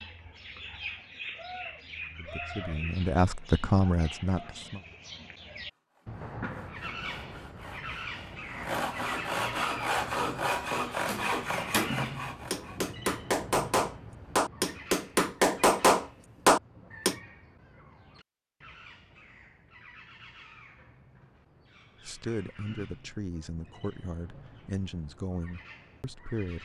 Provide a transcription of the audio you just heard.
the Tribune and asked the comrades not to smoke. Stood under the trees in the courtyard, engines going. First period.